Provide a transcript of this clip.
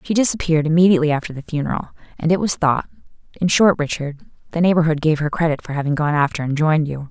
He disappeared immediately after the funeral, and it was thought, in short, Richard, the neighborhood gave her credit for having gone after and joined you.